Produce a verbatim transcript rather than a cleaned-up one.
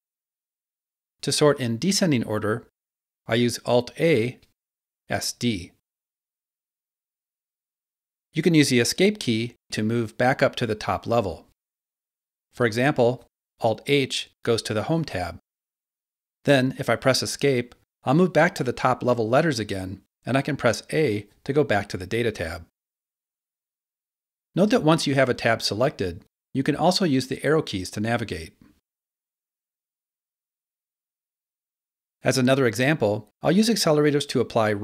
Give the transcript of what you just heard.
To sort in descending order, I use Alt-A, S D. You can use the Escape key to move back up to the top level. For example, Alt-H goes to the Home tab. Then, if I press Escape, I'll move back to the top level letters again, and I can press A to go back to the Data tab. Note that once you have a tab selected, you can also use the arrow keys to navigate. As another example, I'll use accelerators to apply